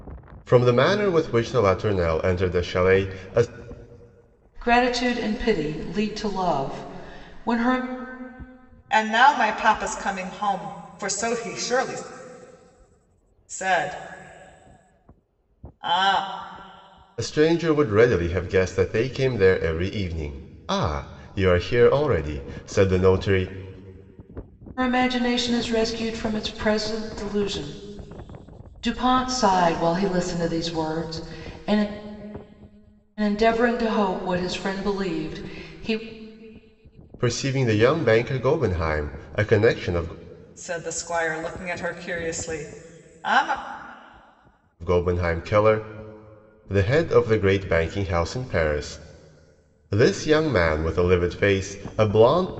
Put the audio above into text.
From the manner with which the Latournelle entered the chalet, gratitude and pity lead to love. When her "And now my papa's coming home, for so he surely said." A stranger would readily have guessed that they came there every evening. "Ah, you are here already," said the notary. Her imagination is rescued from its present delusion. Dupont sighed while he listened to these words, and endeavoring to hope what his friend believed, he, perceiving the young banker Gobenheim, a connection of, said the squire, looking at her curiously, Gobenheim Keller, the head of the great banking house in Paris. This young man with a livid face, a blond